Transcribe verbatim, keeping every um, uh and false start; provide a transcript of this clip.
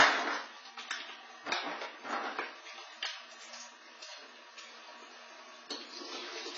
(no speech)